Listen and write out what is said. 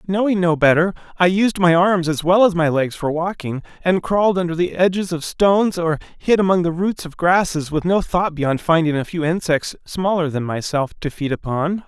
Knowing no better, I used my arms as well as my legs for walking, and crawled under the edges of stones or hid among the roots of grasses with no thought beyond finding a few insects smaller than myself to feed upon.